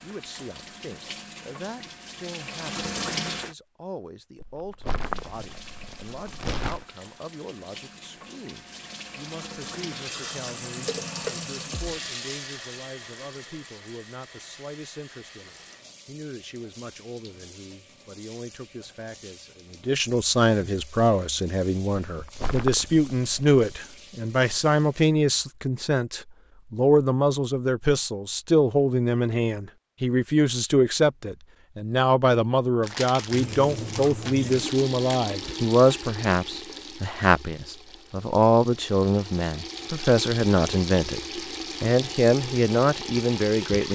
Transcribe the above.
you would see, I think, that thing happening is always the ultimate embodiment and logical outcome of your logic scheme. You must perceive, Mr. Calhoun, that your sport endangers the lives of other people who have not the slightest interest in it. He knew that she was much older than he, but he only took this fact as an additional sign of his prowess in having won her. The disputants knew it, and by simultaneous consent lowered the muzzles of their pistols, still holding them in hand. He refuses to accept it, and now, by the Mother of God, we don't both leave this room alive. He was perhaps the happiest of all the children of men the Professor had not invented, and him he had not even very greatly